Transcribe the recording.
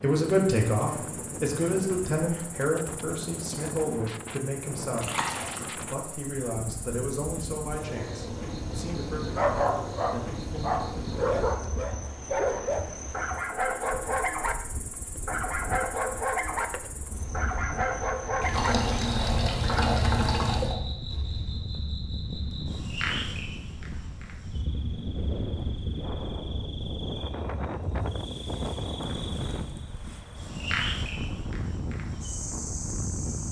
It was a good takeoff, as good as Lieutenant Harry Percy Smith-Oldwick could make himself, but he realized that it was only so by chance. It seemed a perfect